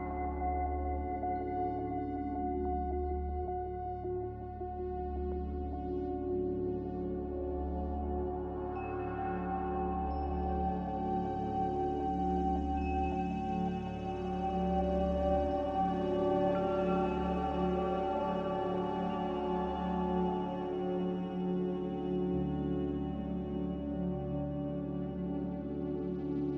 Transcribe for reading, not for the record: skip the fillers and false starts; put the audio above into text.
(no speech)